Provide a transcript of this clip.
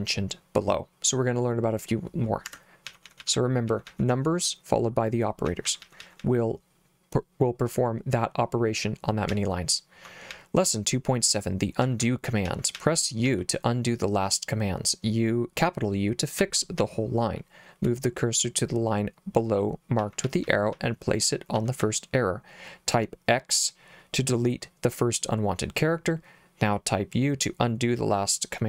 mentioned below. So we're going to learn about a few more. So remember, numbers followed by the operators will perform that operation on that many lines. Lesson 2.7, the undo command. Press U to undo the last commands. Capital U to fix the whole line. Move the cursor to the line below marked with the arrow and place it on the first error. Type X to delete the first unwanted character. Now type U to undo the last command.